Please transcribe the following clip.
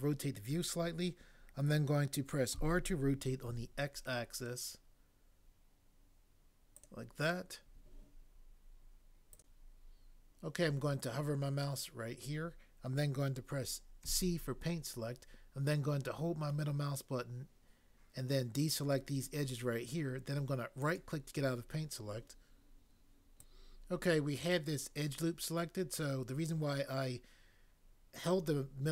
rotate the view slightly. I'm then going to press R to rotate on the X-axis, like that. Okay, I'm going to hover my mouse right here. I'm then going to press C for paint select. I'm then going to hold my middle mouse button and then deselect these edges right here. Then I'm going to right click to get out of paint select. Okay, we had this edge loop selected, so the reason why I held the